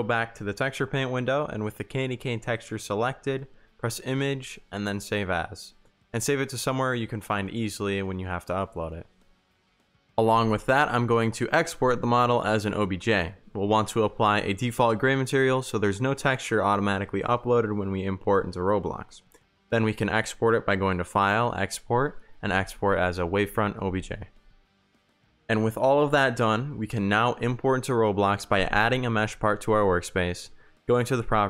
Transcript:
Go back to the texture paint window, and with the candy cane texture selected, press image and then save as, and save it to somewhere you can find easily when you have to upload it. Along with that, I'm going to export the model as an OBJ. We'll want to apply a default gray material so there's no texture automatically uploaded when we import into Roblox. Then we can export it by going to File, Export, and export as a Wavefront OBJ. And with all of that done, we can now import into Roblox by adding a mesh part to our workspace, going to the property